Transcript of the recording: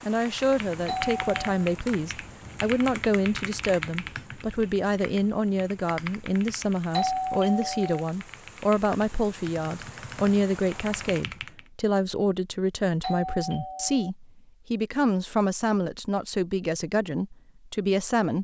and I assured her that, take what time they pleased, I would not go in to disturb them, but would be either in or near the garden, in this summer house, or in the cedar one, or about my poultry yard, or near the great cascade, till I was ordered to return to my prison. See, he becomes from a samlet not so big as a gudgeon, to be a salmon